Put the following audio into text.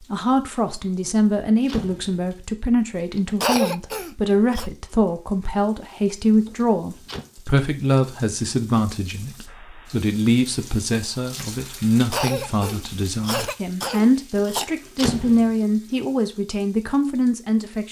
A hard frost in December enabled Luxembourg to penetrate into Holland, but a rapid thaw compelled a hasty withdrawal. Perfect love has this advantage in it, that it leaves the possessor of it nothing farther to desire. And, though a strict disciplinarian, he always retained the confidence and affection